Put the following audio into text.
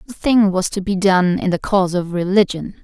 The thing was to be done in the cause of religion.